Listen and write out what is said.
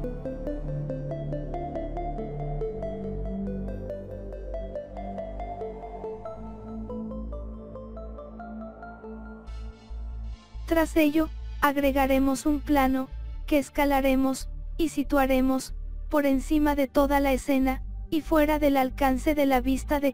Tras ello, agregaremos un plano, que escalaremos, y situaremos, por encima de toda la escena, y fuera del alcance de la vista de